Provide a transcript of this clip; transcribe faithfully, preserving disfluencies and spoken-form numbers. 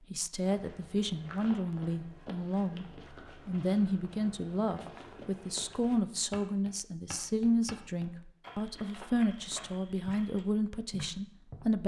He stared at the vision wonderingly and long, and then he began to laugh with the scorn of soberness and the silliness of drink. Out of a furniture store behind a wooden partition and a